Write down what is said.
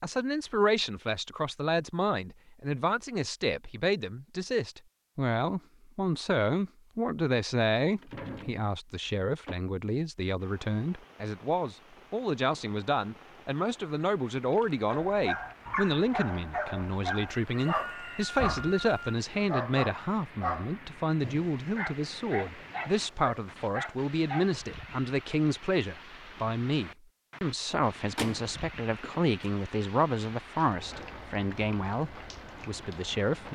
A sudden inspiration flashed across the lad's mind, and advancing a step, he bade them desist. "Well, Monsieur, what do they say?" he asked the sheriff languidly as the other returned. As it was, all the jousting was done, and most of the nobles had already gone away, when the Lincoln men had come noisily trooping in. His face had lit up, and his hand had made a half-movement to find the jewelled hilt of his sword. "This part of the forest will be administered, under the king's pleasure, by me." "Himself has been suspected of colleaguing with these robbers of the forest, friend Gamewell," whispered the sheriff,